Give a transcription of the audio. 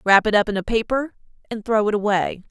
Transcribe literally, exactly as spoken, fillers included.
Wrap it up in a paper and throw it away.